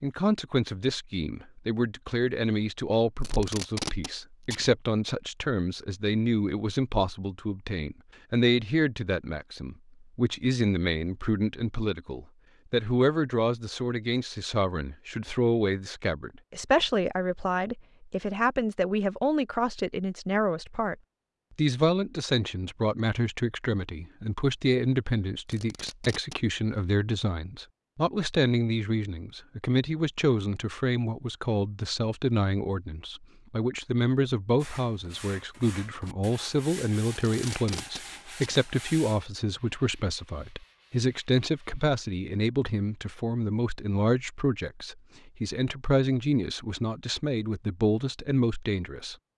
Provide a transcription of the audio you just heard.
In consequence of this scheme, they were declared enemies to all proposals of peace, except on such terms as they knew it was impossible to obtain, and they adhered to that maxim, which is in the main prudent and political, that whoever draws the sword against his sovereign should throw away the scabbard. Especially, I replied, if it happens that we have only crossed it in its narrowest part. These violent dissensions brought matters to extremity, and pushed the Independents to the execution of their designs. Notwithstanding these reasonings, a committee was chosen to frame what was called the Self-Denying Ordinance, by which the members of both houses were excluded from all civil and military employments, except a few offices which were specified. His extensive capacity enabled him to form the most enlarged projects. His enterprising genius was not dismayed with the boldest and most dangerous.